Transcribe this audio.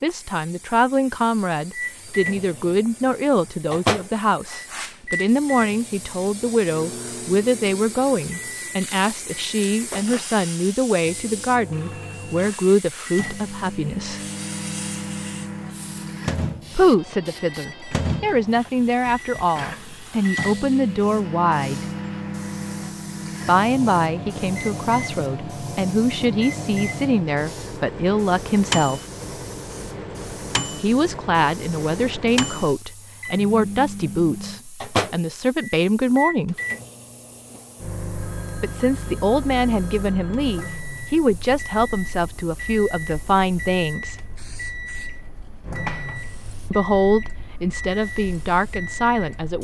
This time the traveling comrade did neither good nor ill to those of the house, but in the morning he told the widow whither they were going, and asked if she and her son knew the way to the garden where grew the fruit of happiness. "Pooh!" said the fiddler, "there is nothing there after all," and he opened the door wide. By and by he came to a crossroad, and who should he see sitting there but Ill Luck himself. He was clad in a weather-stained coat, and he wore dusty boots, and the servant bade him good morning. But since the old man had given him leave, he would just help himself to a few of the fine things. Behold, instead of being dark and silent as it